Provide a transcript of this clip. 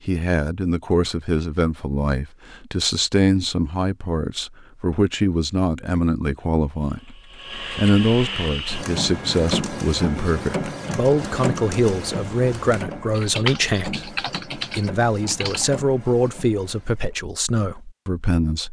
he had, in the course of his eventful life, to sustain some high parts for which he was not eminently qualified. And in those parts, his success was imperfect. Bold conical hills of red granite rose on each hand. In the valleys, there were several broad fields of perpetual snow. For penance,